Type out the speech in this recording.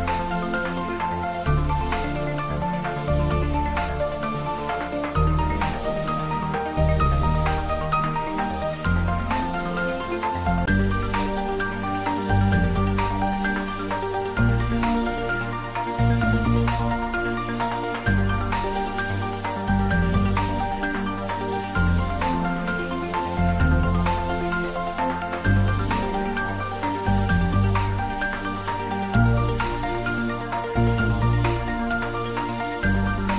(no speech)